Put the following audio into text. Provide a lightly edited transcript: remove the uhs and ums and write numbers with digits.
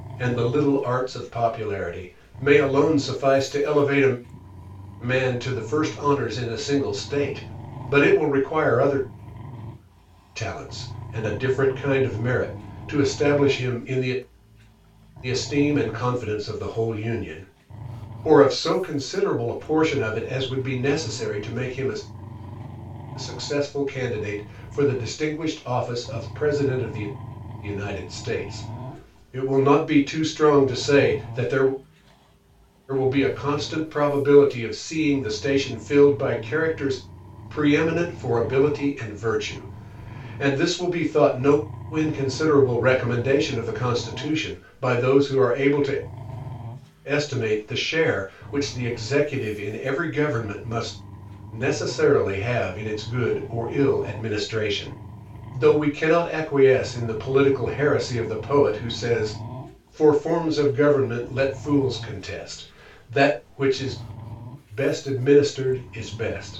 and the little arts of popularity may alone suffice to elevate a man to the first honors in a single state, but it will require other talents and a different kind of merit to establish him in the esteem and confidence of the whole Union, or of so considerable a portion of it as would be necessary to make him a successful candidate for the distinguished office of President of the United States. It will not be too strong to say that there will be a constant probability of seeing the station filled by characters preeminent for ability and virtue, and this will be thought no inconsiderable recommendation of the Constitution by those who are able to estimate the share which the executive in every government must necessarily have in its good or ill administration. Though we cannot acquiesce in the political heresy of the poet who says, "For forms of government let fools contest. That which is best administered is best."